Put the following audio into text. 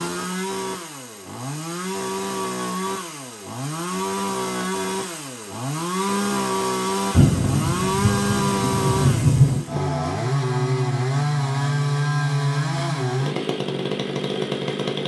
(no speech)